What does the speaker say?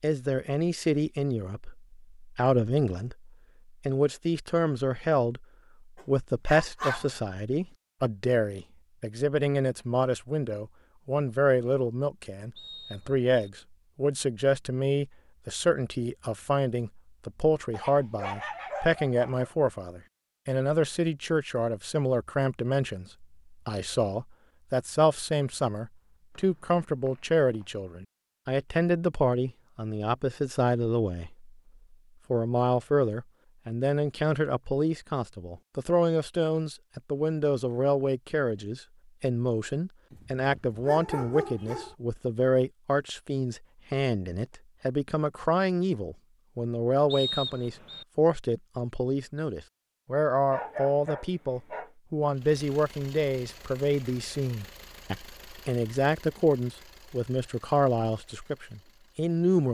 Is there any city in Europe, out of England, in which these terms are held with the pest of society? A dairy, exhibiting in its modest window 1 very little milk can and 3 eggs, would suggest to me the certainty of finding the poultry hard by, pecking at my forefather. In another city churchyard of similar cramped dimensions, I saw, that self-same summer, 2 comfortable charity children. I attended the party on the opposite side of the way, for a mile further, and then encountered a police constable. The throwing of stones at the windows of railway carriages, in motion, an act of wanton wickedness with the very archfiend's hand in it, had become a crying evil when the railway companies forced it on police notice. Where are all the people who on busy working days pervade these scenes? In exact accordance with Mr. Carlyle's description, innumerable